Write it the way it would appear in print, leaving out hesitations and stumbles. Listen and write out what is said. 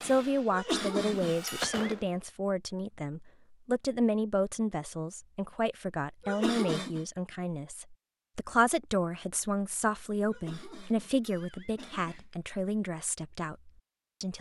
Sylvia watched the little waves which seemed to dance forward to meet them, looked at the many boats and vessels, and quite forgot Eleanor Mayhew's unkindness. The closet door had swung softly open, and a figure with a big hat and trailing dress stepped out.